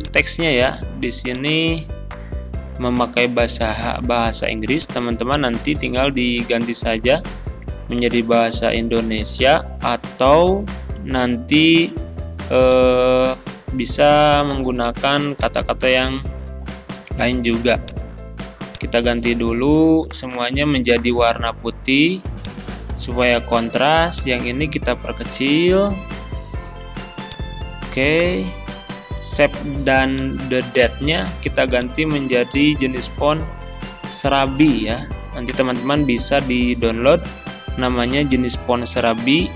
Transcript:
teksnya ya. Di sini memakai bahasa Inggris, teman-teman nanti tinggal diganti saja menjadi bahasa Indonesia, atau nanti bisa menggunakan kata-kata yang lain juga. Kita ganti dulu semuanya menjadi warna putih supaya kontras. Yang ini kita perkecil. Oke, shape dan the date-nya kita ganti menjadi jenis font Serabi ya. Nanti teman-teman bisa di download namanya jenis font Serabi.